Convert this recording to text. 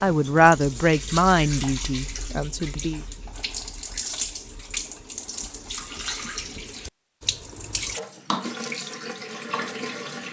"I would rather break mine, Beauty," answered the Bee.